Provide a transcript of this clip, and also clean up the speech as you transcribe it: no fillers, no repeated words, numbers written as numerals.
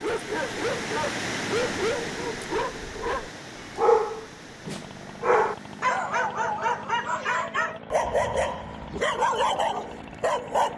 (no speech)